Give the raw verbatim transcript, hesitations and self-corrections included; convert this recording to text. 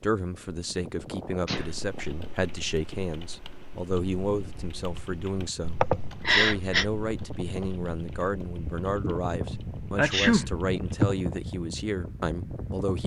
Durham, for the sake of keeping up the deception, had to shake hands, although he loathed himself for doing so. Jerry had no right to be hanging around the garden when Bernard arrived, much less to write and tell you that he was here, although he